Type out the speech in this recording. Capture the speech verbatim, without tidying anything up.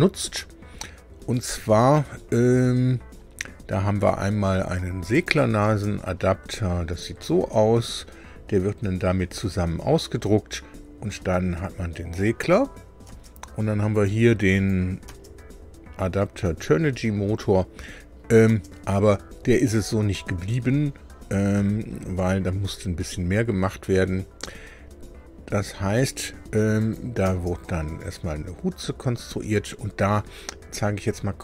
nutzt. Und zwar, ähm, da haben wir einmal einen Seglernasenadapter. Das sieht so aus. Der wird dann damit zusammen ausgedruckt. Und dann hat man den Segler. Und dann haben wir hier den Adapter Turnigy Motor. Ähm, aber der ist es so nicht geblieben, ähm, weil da musste ein bisschen mehr gemacht werden. Das heißt, ähm, da wurde dann erstmal eine Hutze konstruiert und da zeige ich jetzt mal